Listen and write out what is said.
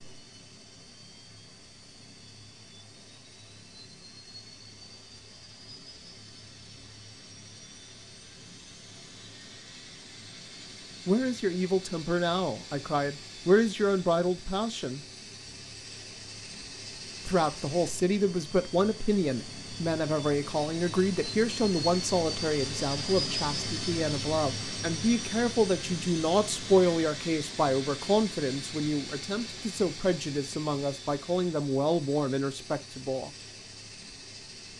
Where is your evil temper now? I cried. Where is your unbridled passion? Throughout the whole city there was but one opinion. Men of every calling agreed that here shone the one solitary example of chastity and of love. And be careful that you do not spoil your case by overconfidence when you attempt to sow prejudice among us by calling them well-born and respectable.